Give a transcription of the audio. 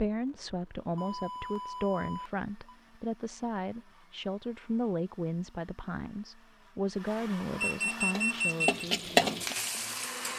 Barren swept almost up to its door in front, but at the side, sheltered from the lake winds by the pines, was a garden where there was a fine show of blue trees.